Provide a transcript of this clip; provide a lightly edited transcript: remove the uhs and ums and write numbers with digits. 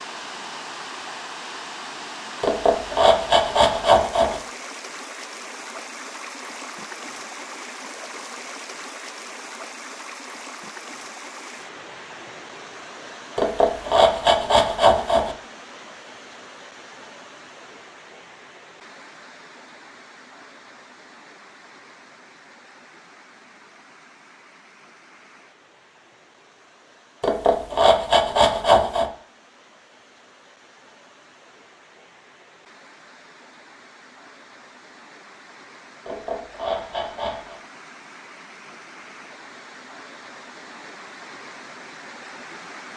(no speech)